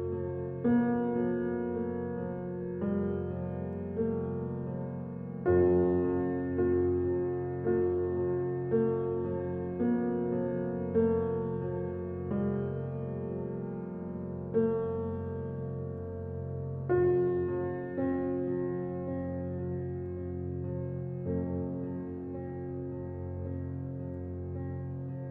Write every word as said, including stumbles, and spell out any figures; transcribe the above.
(no speech)